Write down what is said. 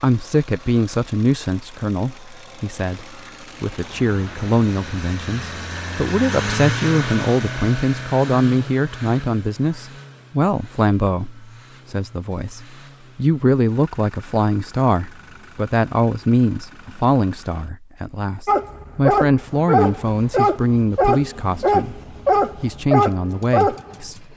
"I'm sick at being such a nuisance, Colonel," he said, with the cheery colonial conventions. "But would it upset you if an old acquaintance called on me here tonight on business?" "Well, Flambeau," says the voice, "you really look like a flying star, but that always means a falling star at last. My friend Florian phones he's bringing the police costume. He's changing on the way."